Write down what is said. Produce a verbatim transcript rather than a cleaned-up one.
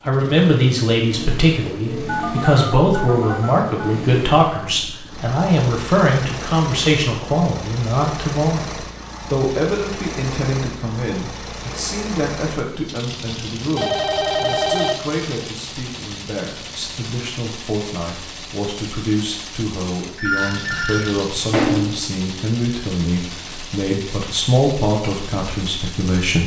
I remember these ladies particularly because both were remarkably good talkers, and I am referring to conversational quality, not to volume. Though evidently intending to come in, it seemed an effort to enter the room, and a still greater to speak with Bear. This additional fortnight was to produce to her, beyond the pleasure of sometimes seeing Henry Tilney, made but a small part of Catherine's speculation.